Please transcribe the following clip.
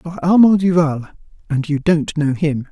are Armand Duval, and you don't know him.